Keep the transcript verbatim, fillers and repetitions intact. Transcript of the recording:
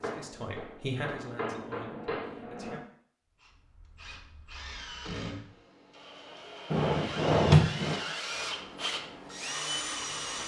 This time, he had his lands in mind.